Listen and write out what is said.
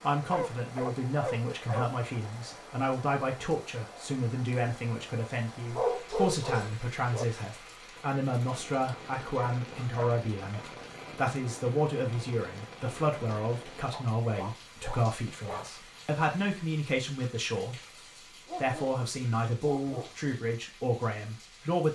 I am confident you will do nothing which can hurt my feelings, and I will die by torture sooner than do anything which could offend you. Quositan potransitem, anima nostra aquam intorabilam. That is, the water of his urine, the flood whereof, cutting our way, took our feet from us. I have had no communication with the shore, therefore have seen neither Ball, Troubridge, or Graham, nor with